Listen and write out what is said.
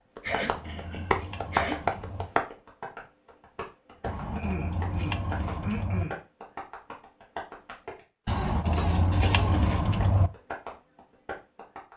(no speech)